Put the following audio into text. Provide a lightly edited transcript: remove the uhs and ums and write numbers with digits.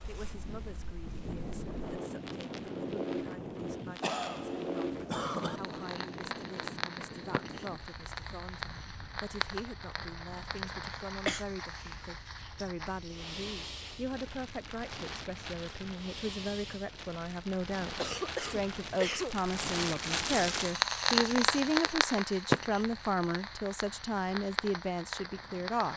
It was his mother's grief years that sucked in the little kind of these magazines and remarked how highly Mr. This or Mr. That thought of Mr. Thornton, that if he had not been there things would have gone on very differently, very badly indeed. You had a perfect right to express your opinion, which was a very correct one, I have no doubt. Strength of Oak's promising looking character. He was receiving a percentage from the farmer till such time as the advance should be cleared off.